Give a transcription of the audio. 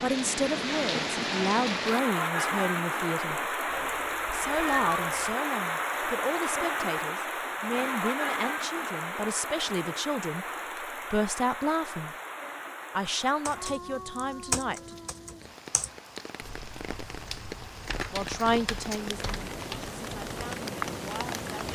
But instead of words, loud braying was heard in the theatre. So loud and so long that all the spectators, men, women and children, but especially the children, burst out laughing. I shall not take your time tonight. While trying to tame this